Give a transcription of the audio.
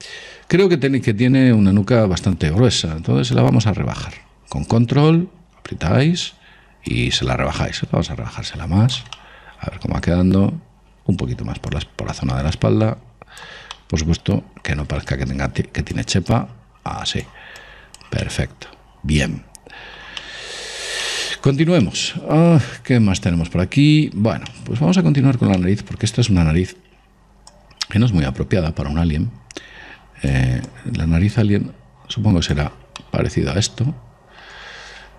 Creo que tiene una nuca bastante gruesa, entonces se la vamos a rebajar. Con control, apretáis y se la rebajáis. Vamos a rebajársela más. A ver cómo va quedando. Un poquito más por la zona de la espalda. Por supuesto, que no parezca que tiene chepa. Así. Perfecto. Bien. Continuemos. ¿Qué más tenemos por aquí? Bueno, pues vamos a continuar con la nariz, porque esta es una nariz que no es muy apropiada para un alien. La nariz alien supongo que será parecida a esto.